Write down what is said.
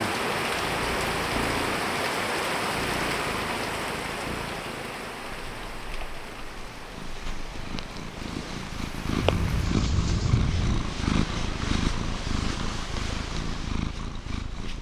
(no speech)